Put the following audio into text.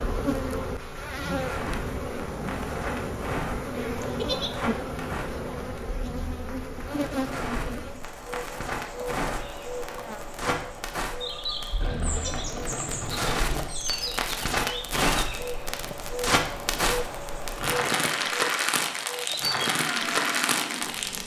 (no speech)